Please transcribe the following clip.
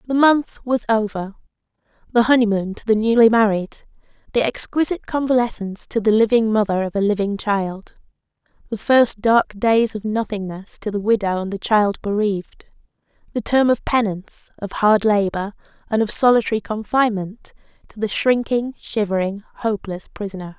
The month was over. The honeymoon to the newly married, the exquisite convalescence to the living mother of a living child, the first dark days of nothingness to the widow and the child bereaved, the term of penance, of hard labour, and of solitary confinement to the shrinking, shivering, hopeless prisoner.